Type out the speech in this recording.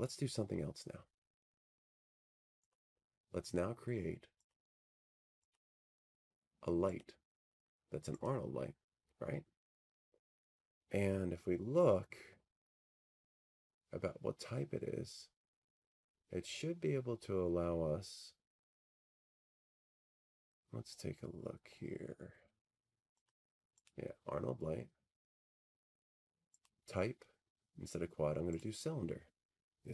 Let's do something else now. Let's now create a light that's an Arnold light, right? And if we look about what type it is, it should be able to allow us, let's take a look here. Yeah, Arnold light. Type, instead of quad, I'm going to do cylinder.